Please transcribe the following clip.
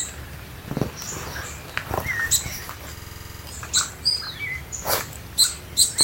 (no speech)